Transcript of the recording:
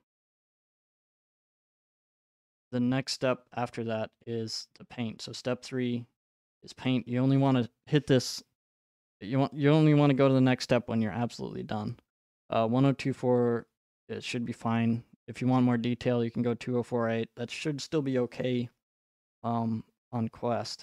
The next step after that is the paint. So step 3 is paint. You only want to hit this. You only want to go to the next step when you're absolutely done. 1024, it should be fine. If you want more detail, you can go 2048. That should still be okay on Quest.